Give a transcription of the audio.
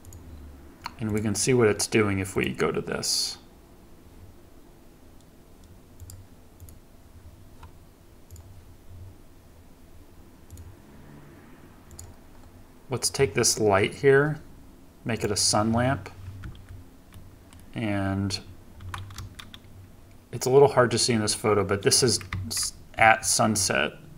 And we can see what it's doing if we go to this. Let's take this light here, make it a sun lamp. And it's a little hard to see in this photo, but this is at sunset.